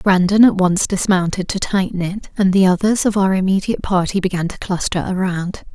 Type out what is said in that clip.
Brandon at once dismounted to tighten it, and the others of our immediate party began to cluster around.